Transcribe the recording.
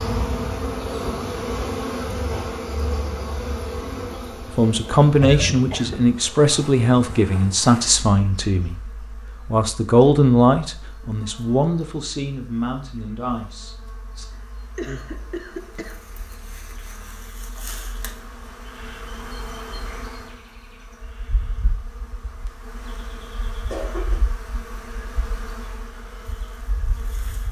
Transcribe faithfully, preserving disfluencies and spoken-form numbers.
Forms a combination which is inexpressibly health-giving and satisfying to me, whilst the golden light on this wonderful scene of mountain and ice